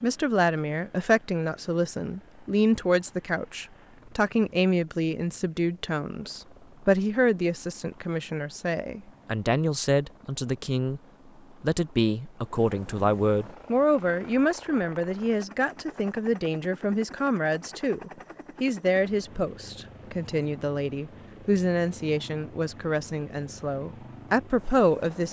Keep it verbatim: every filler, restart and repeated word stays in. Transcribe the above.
Mister Vladimir, affecting not to listen, leaned towards the couch, talking amiably in subdued tones. But he heard the assistant commissioner say, "And Daniel said unto the king, Let it be according to thy word." Moreover, you must remember that he has got to think of the danger from his comrades too. He's there at his post, continued the lady, whose enunciation was caressing and slow. Apropos of this